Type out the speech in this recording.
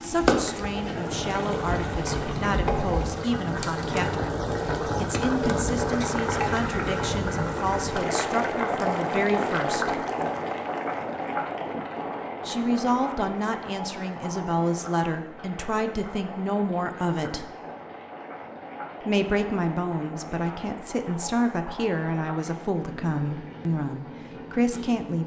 Such a strain of shallow artifice could not impose even upon Katherine. Its inconsistencies, contradictions, and falsehoods struck her from the very first. She resolved on not answering Isabella's letter, and tried to think no more of it. "May break my bones, but I can't sit and starve up here, and I was a fool to come and run. Chris can't leave